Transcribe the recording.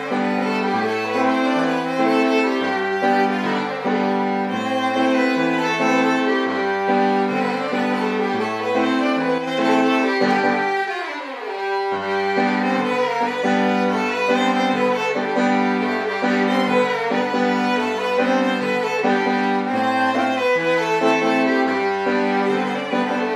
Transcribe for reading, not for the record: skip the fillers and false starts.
(no speech)